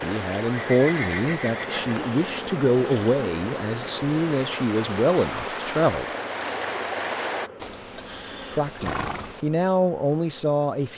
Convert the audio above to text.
She had informed me that she wished to go away as soon as she was well enough to travel. Practically, he now only saw a few